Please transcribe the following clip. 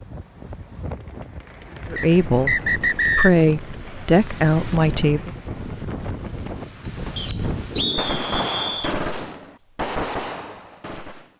If you're able, pray, deck out my table.